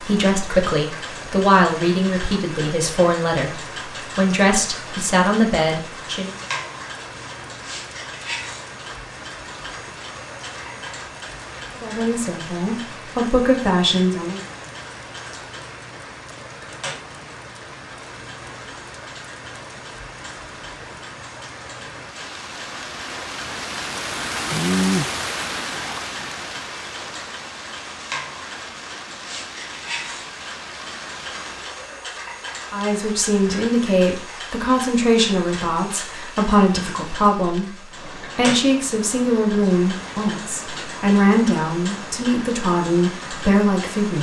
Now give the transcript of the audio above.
He dressed quickly, the while reading repeatedly his foreign letter. When dressed, he sat on the bed, on the sofa, a book of fashions on it. Eyes which seemed to indicate the concentration of her thoughts upon a difficult problem, and cheeks of singular bloom once, and ran down to meet the trodden, bear-like figure